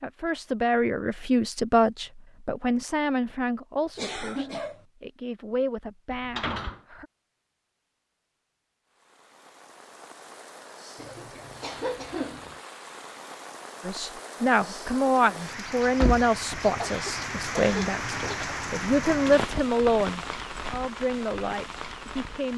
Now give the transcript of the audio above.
At first the barrier refused to budge, but when Sam and Frank also pushed, it gave way with a bang. Now, come on, before anyone else spots us, exclaimed Baxter. If you can lift him alone, I'll bring the light. He came